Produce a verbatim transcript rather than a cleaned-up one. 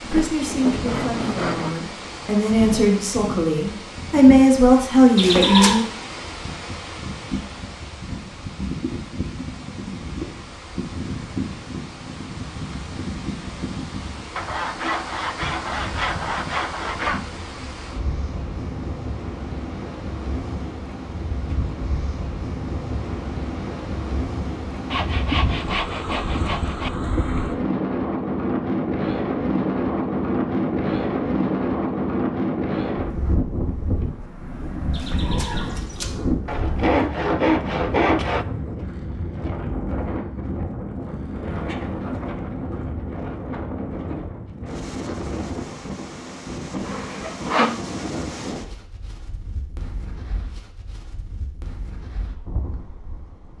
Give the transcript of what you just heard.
The prisoner seemed to reflect for a moment, and then answered sulkily, I may as well tell you that you...